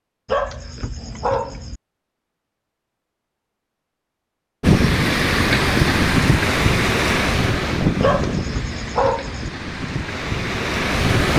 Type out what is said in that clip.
(no speech)